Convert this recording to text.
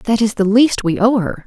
That is the least we owe her.